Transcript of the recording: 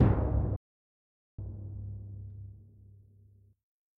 (no speech)